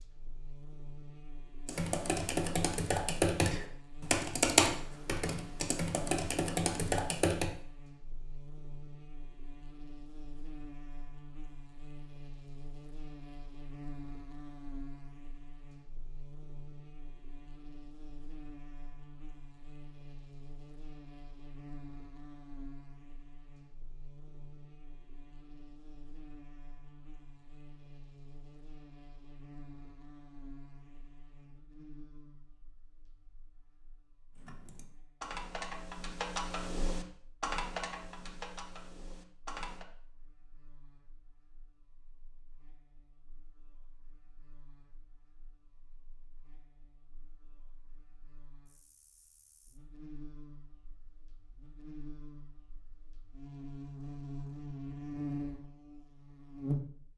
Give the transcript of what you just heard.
(no speech)